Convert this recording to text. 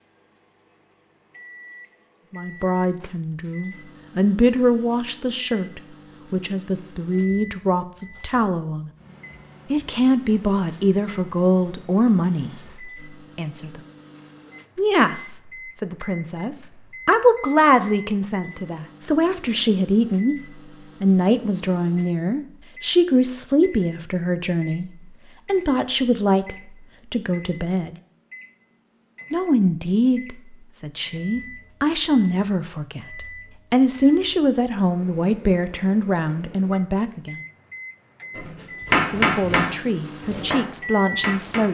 my bride can do, and bid her wash the shirt which has the 3 drops of tallow on it." "It can't be bought either for gold or money," answered the "Yes," said the Princess, "I will gladly consent to that." So after she had eaten, and night was drawing near, she grew sleepy after her journey, and thought she would like to go to bed. "No, indeed," said she, "I shall never forget." And as soon as she was at home the White Bear turned round and went back again to the fallen tree, her cheeks blanching slowly.